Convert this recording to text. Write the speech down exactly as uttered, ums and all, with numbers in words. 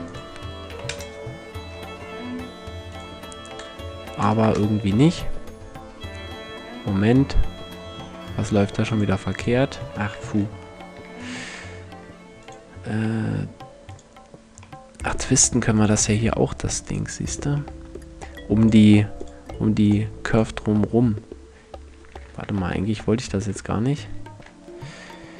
Aber irgendwie nicht. Moment. Was läuft da schon wieder verkehrt? Ach, puh. Äh, ach, twisten können wir das ja hier auch, das Ding, siehst du? Um die, um die Curve drumrum. Warte mal, eigentlich wollte ich das jetzt gar nicht.